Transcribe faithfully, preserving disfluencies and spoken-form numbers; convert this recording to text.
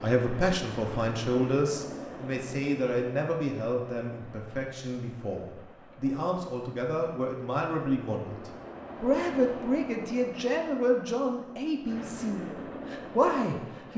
I have a passion for fine shoulders, and may say that I never beheld them in perfection before. The arms altogether were admirably modelled. Brevet Brigadier General John A B C. Why,